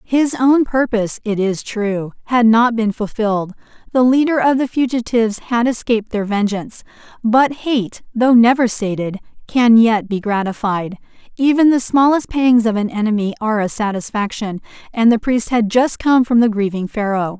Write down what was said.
His own purpose, it is true, had not been fulfilled. The leader of the fugitives had escaped their vengeance. But hate, though never sated, can yet be gratified. Even the smallest pangs of an enemy are a satisfaction, and the priest had just come from the grieving Pharaoh.